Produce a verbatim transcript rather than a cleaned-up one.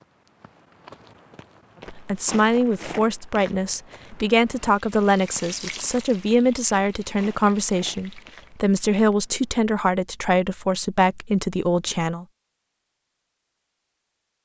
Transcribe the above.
and smiling with forced brightness, began to talk of the Lennoxes with such a vehement desire to turn the conversation that Mister Hale was too tender-hearted to try to force it back into the old channel.